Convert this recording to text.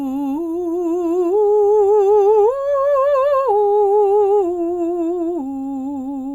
(no speech)